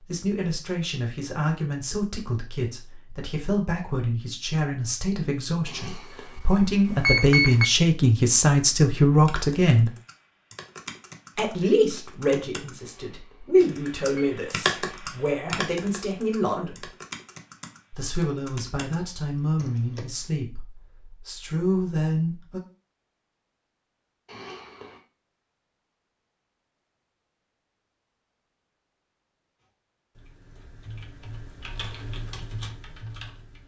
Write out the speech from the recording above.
This new illustration of his argument so tickled Kit that he fell backward in his chair in a state of exhaustion. Pointing at the baby and shaking his sides till he rocked again. "At least," Reggie insisted, "will you tell me this? Where have they been staying in London?" The Swiveller was by that time murmuring in his sleep, "Strew then